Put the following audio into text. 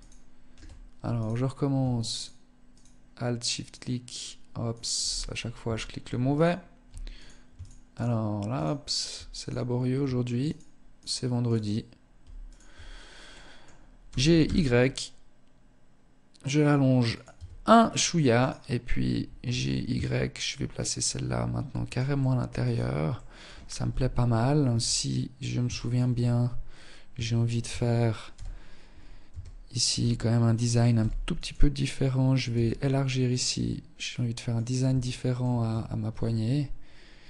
Alors je recommence, Alt Shift clic, hops, à chaque fois je clique le mauvais. Alors là, c'est laborieux aujourd'hui, c'est vendredi. J'ai Y, je l'allonge un chouïa, et puis j'ai Y, je vais placer celle-là maintenant carrément à l'intérieur. Ça me plaît pas mal. Si je me souviens bien, j'ai envie de faire ici quand même un design un tout petit peu différent. Je vais élargir ici, j'ai envie de faire un design différent à ma poignée.